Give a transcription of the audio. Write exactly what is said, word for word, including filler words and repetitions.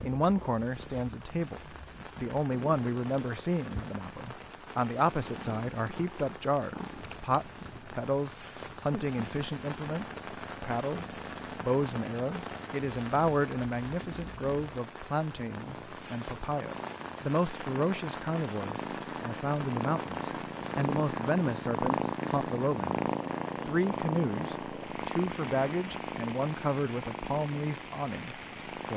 In one corner stands a table, the only one we remember seeing in the Mountain. On the opposite side are heaped up jars, pots, kettles, hunting and fishing implements, paddles, bows and arrows. It is embowered in a magnificent grove of plantains and papayas. The most ferocious carnivores are found in the mountains, and the most venomous serpents haunt the lowlands. Three canoes, two for baggage and one covered with a palm leaf awning,